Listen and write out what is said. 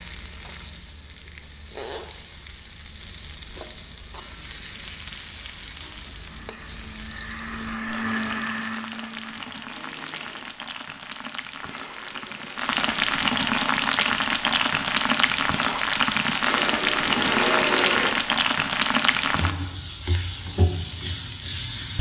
(no speech)